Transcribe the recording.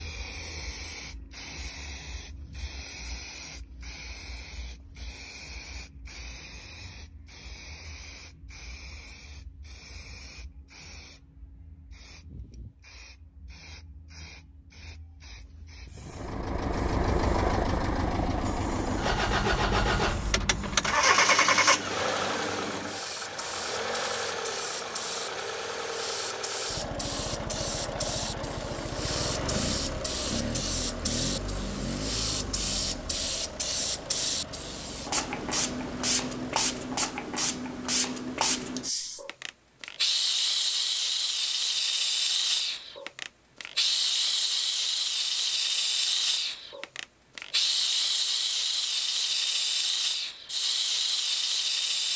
(no speech)